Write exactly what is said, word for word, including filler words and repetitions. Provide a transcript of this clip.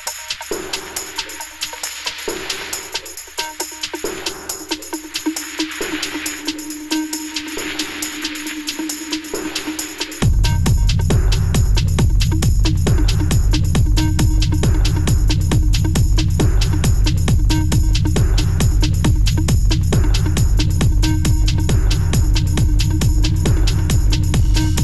(no speech)